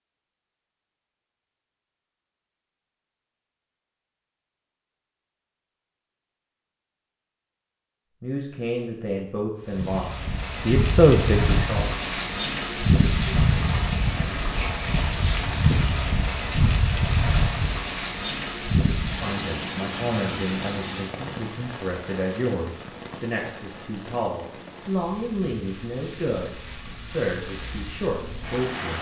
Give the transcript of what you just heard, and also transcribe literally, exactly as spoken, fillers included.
News came that they had both been lost. The episode of Big Control. My honor being almost completely interested as yours. The next is too tall. Long and lean is no good. Third is too short. Bullshit.